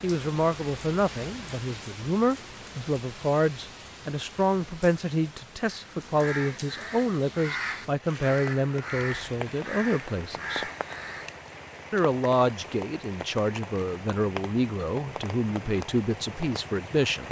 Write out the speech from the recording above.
He was remarkable for nothing but his good humour, his love of cards, and a strong propensity to test the quality of his own liquors by comparing them with those sold at other places. Enter a lodge gate in charge of a venerable negro, to whom you pay 2 bits apiece for admission.